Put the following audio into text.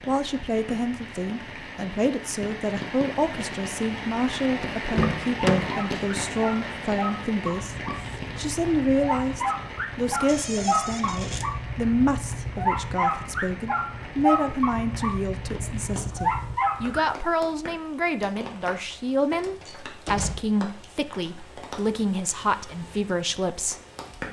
while she played the Handel theme, and played it so that a whole orchestra seemed marshalled upon the keyboard under those strong, firm fingers. She suddenly realised, though scarcely understanding it, the must of which Garth had spoken, and made up her mind to yield to its necessity. "You got Pearl's name engraved on it, Darshieelman?" asked King thickly, licking his hot and feverish lips.